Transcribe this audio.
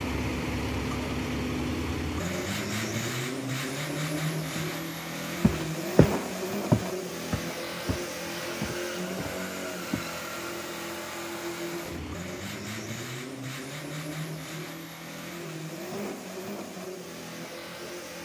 (no speech)